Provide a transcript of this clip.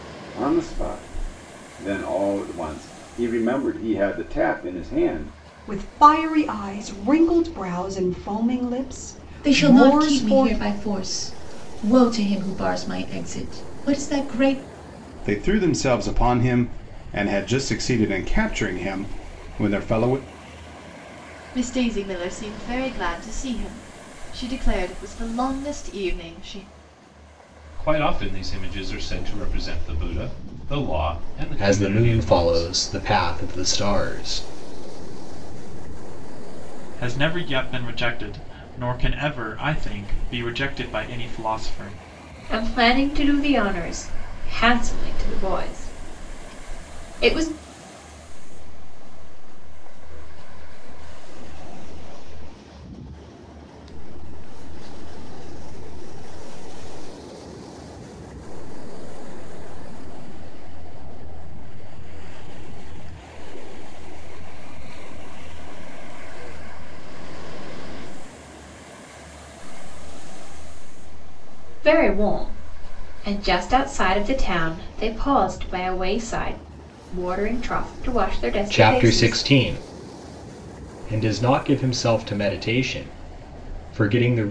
on the spot. Then all at once he remembered he had the tap in his hand. With fiery eyes, wrinkled brows, and foaming lips, they shall not keep me here by force. Woe to him who bars my exit. What is that great... They threw themselves upon him, and had just succeeded in capturing him, when their fellow... Miss Daisy Miller seemed very glad to see him. She declared it was the longest evening she... Quite often these images are said to represent the Buddha, the law, and the... As the moon follows the path of the stars. Has never yet been rejected, nor can ever, I think, be rejected by any philosopher. I'm planning to do the honors, handsomely to the boys. It was... very warm, and just outside of the town they paused by a wayside watering trough to wash their dusty Chapter faces. 16. And does not give himself to meditation, forgetting the